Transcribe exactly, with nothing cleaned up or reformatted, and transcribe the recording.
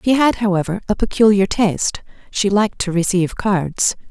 He had, however, a peculiar taste. She liked to receive cards.